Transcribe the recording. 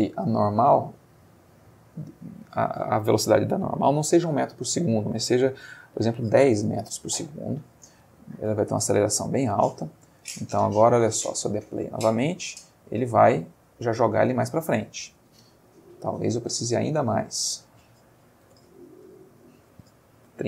a normal, a velocidade da normal não seja 1 metro por segundo, mas seja, por exemplo, 10 metros por segundo. Ela vai ter uma aceleração bem alta. Então agora, olha só, se eu der play novamente, ele vai já jogar ele mais para frente. Talvez eu precise ainda mais.